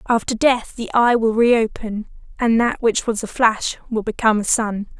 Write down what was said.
After death the eye will reopen, and that which was a flash will become a sun.